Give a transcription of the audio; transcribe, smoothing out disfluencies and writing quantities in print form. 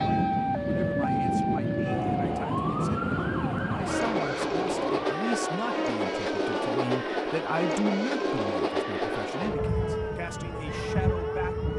Whatever my answer might be, and I time to consider it, my silence must at least not be interpreted to mean that I do not believe as my profession indicates, casting a shadow backward